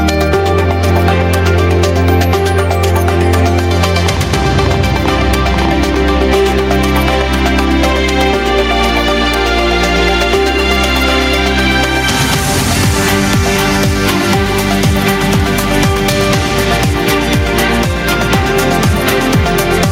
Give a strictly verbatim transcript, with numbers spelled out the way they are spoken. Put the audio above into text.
(no speech)